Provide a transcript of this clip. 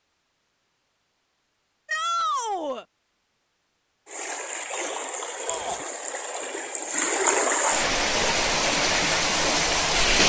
No!